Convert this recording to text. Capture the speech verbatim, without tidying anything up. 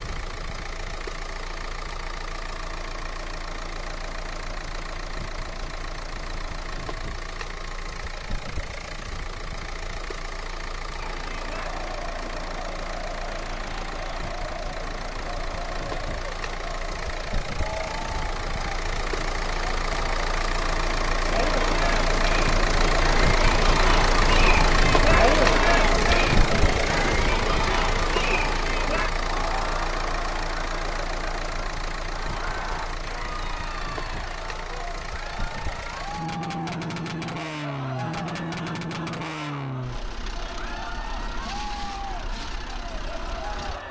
(no speech)